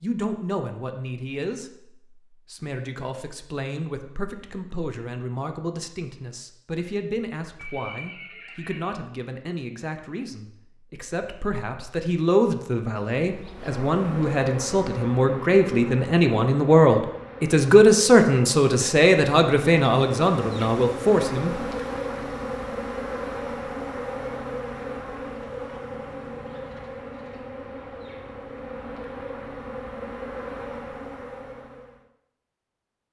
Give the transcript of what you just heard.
You don't know in what need he is," Smerdjakov explained with perfect composure and remarkable distinctness, but if he had been asked why, he could not have given any exact reason, except perhaps that he loathed the valet as one who had insulted him more gravely than anyone in the world. "It's as good as certain, so to say, that Agrafena Alexandrovna will force him..."